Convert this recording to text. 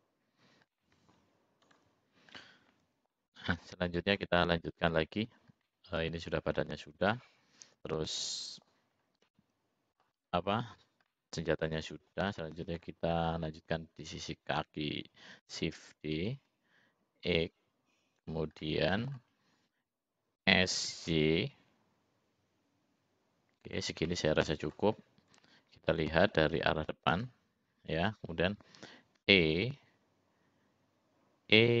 Selanjutnya kita lanjutkan lagi. Ini sudah badannya sudah. Terus senjatanya sudah. Selanjutnya kita lanjutkan di sisi kaki, Shift D, X, kemudian SY. Oke, segini saya rasa cukup. Kita lihat dari arah depan, ya. Kemudian E